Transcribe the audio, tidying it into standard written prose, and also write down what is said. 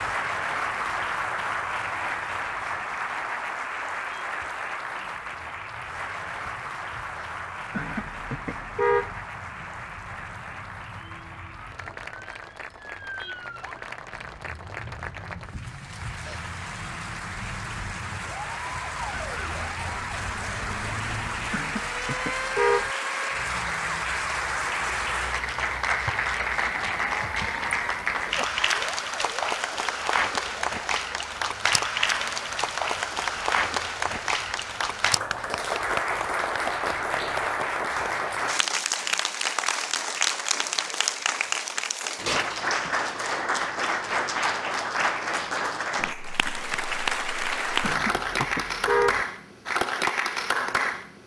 (no speech)